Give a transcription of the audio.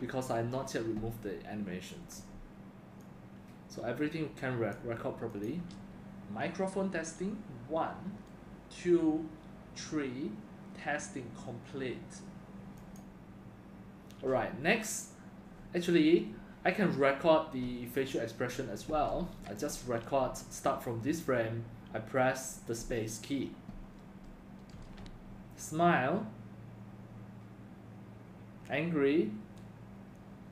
because I not yet removed the animations. So everything can record properly. Microphone testing, 1, 2, 3, testing complete. Alright, next, actually, I can record the facial expression as well. I just record, start from this frame, I press the space key. Smile, angry,